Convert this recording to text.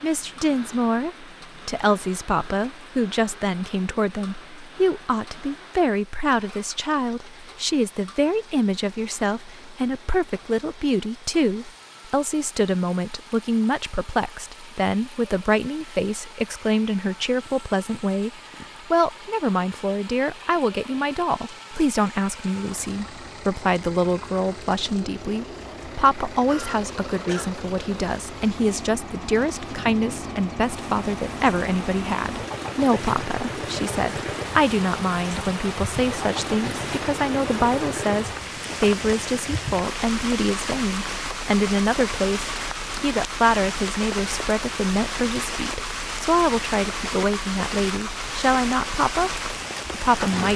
Mr. Dinsmore," to Elsie's papa, who just then came toward them, "you ought to be very proud of this child. She is the very image of yourself, and a perfect little beauty, too." Elsie stood a moment, looking much perplexed, then, with a brightening face, exclaimed in her cheerful, pleasant way, "Well, never mind, Flora dear, I will get you my doll." "Please don't ask me, Lucy," replied the little girl, blushing deeply. "Papa always has a good reason for what he does, and he is just the dearest, kindest, and best father that ever anybody had." "No, Papa," she said, "I do not mind when people say such things, because I know the Bible says, 'Favor is deceitful, and beauty is vain,' and in another place, 'He that flattereth his neighbor spreadeth a net for his feet.' So I will try to keep away from that lady. Shall I not, Papa?" Papa might